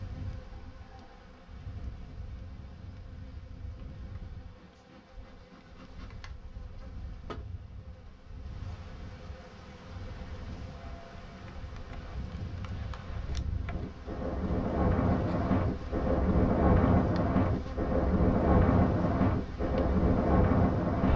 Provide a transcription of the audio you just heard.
(no speech)